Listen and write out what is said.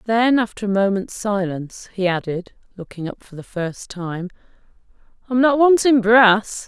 Then, after a moment's silence, he added, looking up for the first time, "I'm not wanting brass.